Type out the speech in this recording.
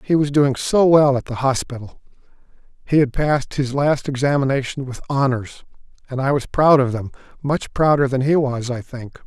He was doing so well at the hospital. He had passed his last examination with honors, and I was proud of them, much prouder than he was, I think.